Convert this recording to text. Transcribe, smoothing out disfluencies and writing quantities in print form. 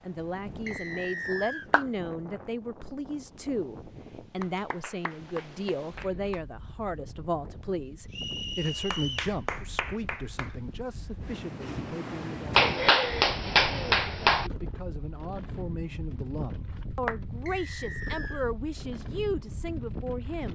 and the lackeys and maids let it be known that they were pleased too, and that was saying a good deal, for they are the hardest of all to please. It had certainly jumped or squeaked or something just sufficiently to break down the diaphragm, because of an odd formation of the lung. Our gracious emperor wishes you to sing before him,